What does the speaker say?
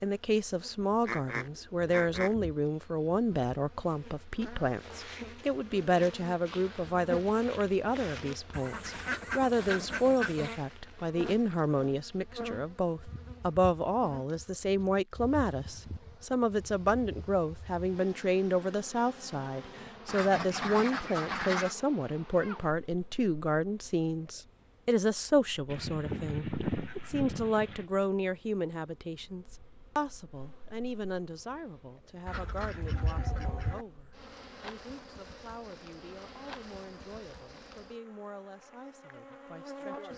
in the case of small gardens where there is only room for one bed or clump of peat plants, it would be better to have a group of either one or the other of these plants, rather than spoil the effect by the inharmonious mixture of both. Above all is the same white clematis, some of its abundant growth having been trained over the south side, so that this one plant plays a somewhat important part in 2 garden scenes. It is a sociable sort of thing. It seems to like to grow near human habitations. It's possible, and even undesirable, to have a garden in blossom all over, and groups of flower beauty are all the more enjoyable for being more or less isolated by stretches